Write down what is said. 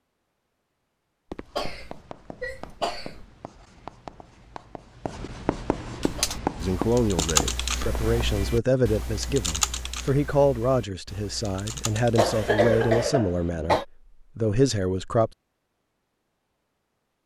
In colonial days, preparations with evident misgiving, for he called Rogers to his side and had himself arrayed in a similar manner, though his hair was cropped